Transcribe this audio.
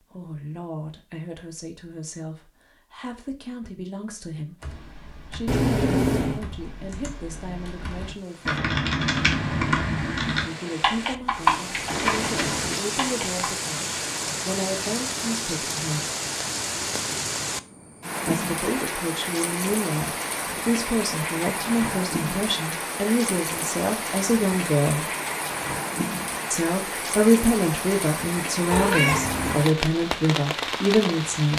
Oh Lord, I heard her say to herself. Half the county belongs to him. She took energy and hid this diamond decoration with her. She did a key for my brother, and opened the door of the couch. When I advanced and spoke to her. As the boat approached me in the moonlight, this person corrected my first impression and revealed himself as a young girl. Itself, a repellent river in its surroundings, a repellent river, even in its name.